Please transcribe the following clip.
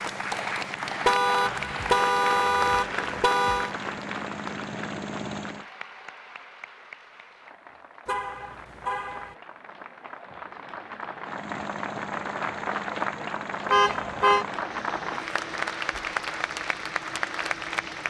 (no speech)